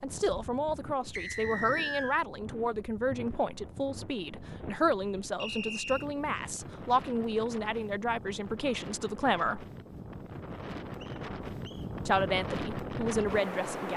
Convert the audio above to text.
And still, from all the cross streets, they were hurrying and rattling toward the converging point at full speed, and hurling themselves into the struggling mass, locking wheels and adding their driver's imprecations to the clamor. Shouted Anthony, who was in a red dressing gown.